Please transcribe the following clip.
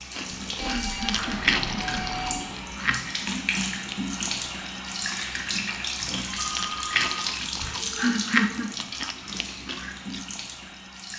(no speech)